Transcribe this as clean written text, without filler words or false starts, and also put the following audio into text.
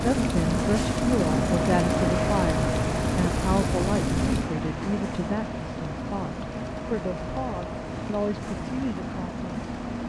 Just then Thrush flew off, looked out into the fire, and a powerful light penetrated even to that distant spot, for the fog had always preceded the conflict.